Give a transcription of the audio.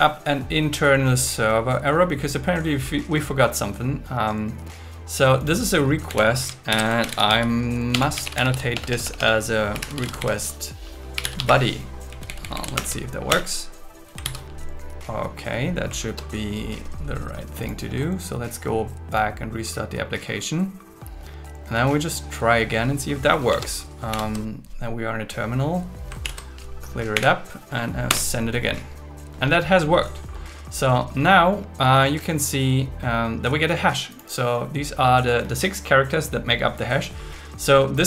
up an internal server error because apparently we forgot something. So this is a request and I must annotate this as a request body. Let's see if that works. Okay, that should be the right thing to do. So let's go back and restart the application. And then we just try again and see if that works. Then we are in a terminal, clear it up and send it again. And that has worked. So now you can see that we get a hash. So these are the 6 characters that make up the hash. So this